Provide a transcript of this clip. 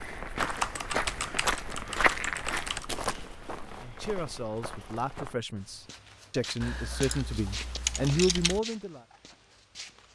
Cheer ourselves with light refreshments. Section is certain to be, and you'll be more than delighted.